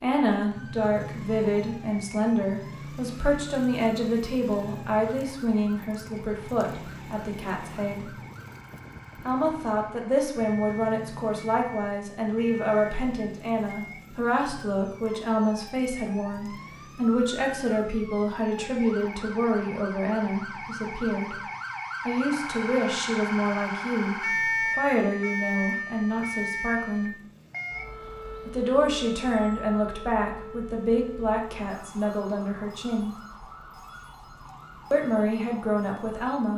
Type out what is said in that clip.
Anna, dark, vivid, and slender, was perched on the edge of the table, idly swinging her slippered foot at the cat's head. Alma thought that this whim would run its course likewise and leave a repentant Anna, harassed look which Alma's face had worn, and which Exeter people had attributed to worry over Anna, disappeared. I used to wish she was more like you, quieter, you know, and not so sparkling. At the door she turned and looked back, with the big black cat snuggled under her chin. Bert Murray had grown up with Alma.